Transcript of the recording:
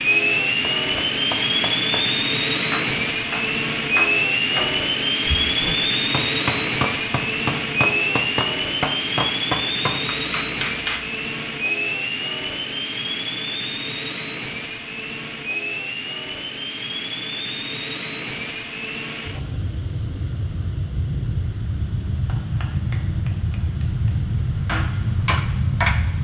(no speech)